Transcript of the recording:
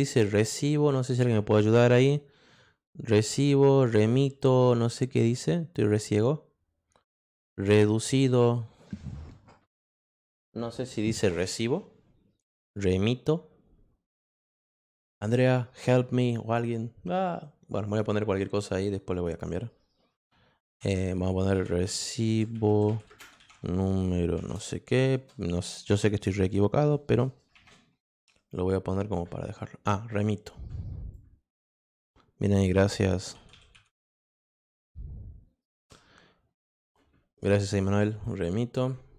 Dice recibo, no sé si alguien me puede ayudar ahí. Recibo, remito, no sé qué dice. Estoy reciego. Reducido. No sé si dice recibo. Remito. Andrea, help me o alguien. Bueno, voy a poner cualquier cosa ahí, después le voy a cambiar. Vamos a poner recibo, número, no sé qué. No sé, yo sé que estoy re equivocado, pero lo voy a poner como para dejarlo. Remito. Bien ahí, gracias. Gracias a Manuel. Remito.